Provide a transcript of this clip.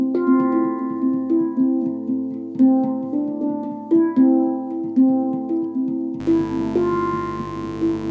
(no speech)